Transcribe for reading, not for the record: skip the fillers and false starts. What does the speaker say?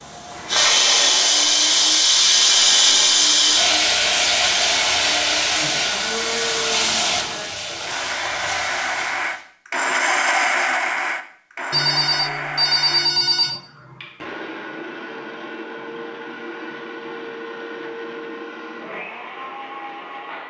(no speech)